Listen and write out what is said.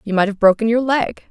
You might have broken your leg.